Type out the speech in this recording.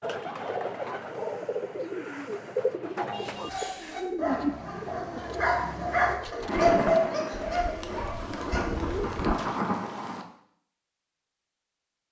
(no speech)